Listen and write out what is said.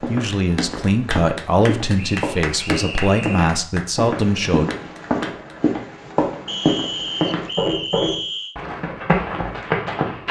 Usually his clean-cut, olive-tinted face was a polite mask that seldom showed.